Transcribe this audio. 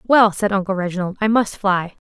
"Well," said Uncle Reginald, "I must fly.